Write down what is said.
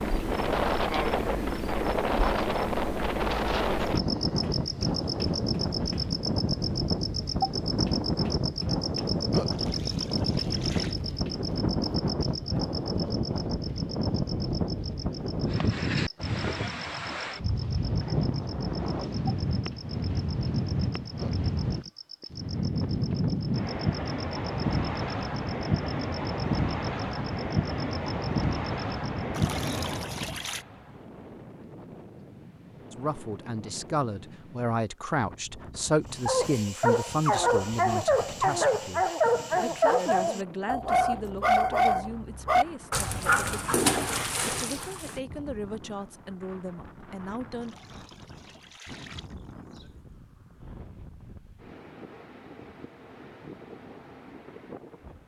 Ruffled and discoloured where I had crouched, soaked to the skin from the thunderstorm the night of the catastrophe. The travellers were glad to see the locomotive resume its place. Mr. Wicker had taken the river charts and rolled them up, and now turned...